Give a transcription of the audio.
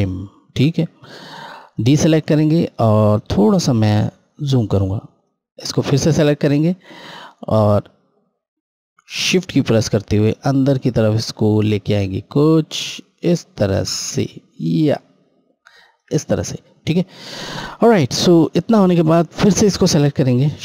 ठीक है, D select करेंगे और थोड़ा सा मैं जूम करूँगा। इसको फिर से सेलेक्ट करेंगे और शिफ्ट की प्रेस करते हुए अंदर की तरफ इसको लेके आएंगे कुछ इस तरह से या इस तरह से, ठीक है। ऑलराइट, सो इतना होने के बाद फिर से इसको सेलेक्ट करेंगे,